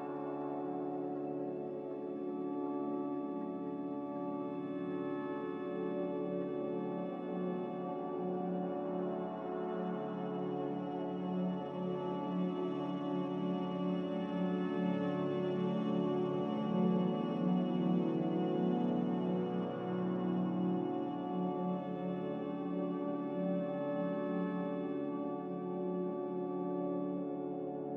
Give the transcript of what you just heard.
(no speech)